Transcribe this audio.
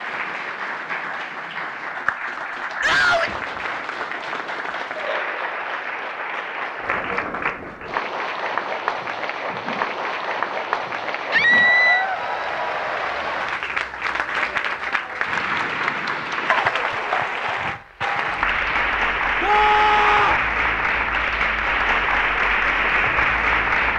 (no speech)